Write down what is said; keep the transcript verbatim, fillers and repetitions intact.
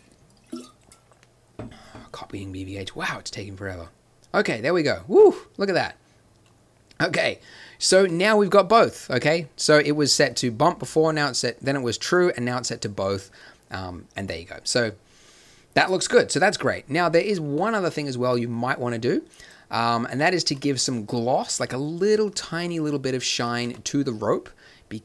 Copying B B H. Wow, it's taking forever. Okay, there we go. Woo, look at that. Okay, so now we've got both, okay? So it was set to bump before, now it's set, then it was true, and now it's set to both, um, and there you go. So that looks good, so that's great. Now there is one other thing as well you might want to do, um, and that is to give some gloss, like a little tiny little bit of shine to the rope,